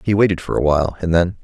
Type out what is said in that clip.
He waited for a while, and then,